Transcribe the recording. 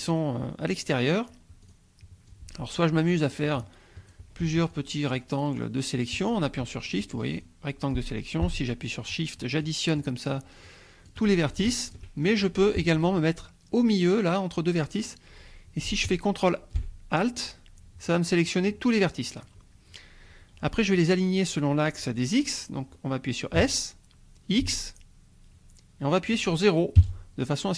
sont à l'extérieur. Alors soit je m'amuse à faire plusieurs petits rectangles de sélection en appuyant sur Shift, vous voyez, rectangle de sélection. Si j'appuie sur Shift, j'additionne comme ça tous les vertices, mais je peux également me mettre au milieu, là, entre deux vertices, et si je fais CTRL ALT, ça va me sélectionner tous les vertices là. Après, je vais les aligner selon l'axe des X, donc on va appuyer sur S, X, et on va appuyer sur 0, de façon à ce